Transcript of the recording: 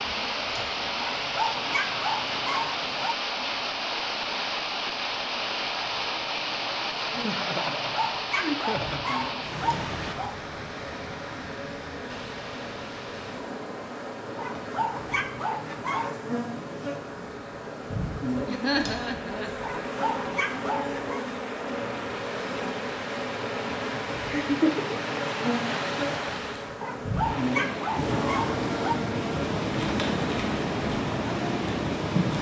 (no speech)